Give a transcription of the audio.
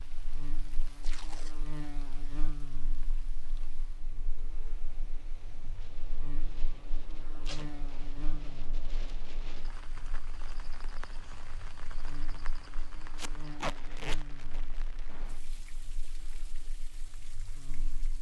(no speech)